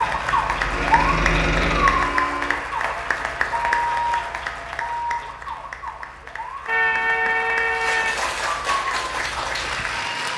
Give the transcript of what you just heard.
(no speech)